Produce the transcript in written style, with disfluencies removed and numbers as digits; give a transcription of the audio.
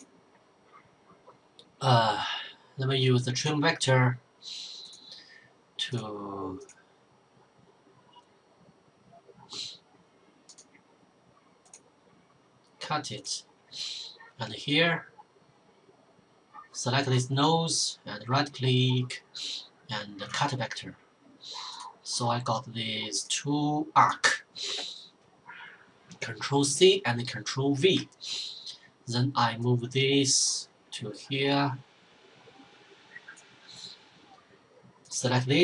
Let me use the trim vector to cut it, and here select this nose and right click and cut vector. So I got these two arcs. Control C and Control V. Then I move this to here. Select this.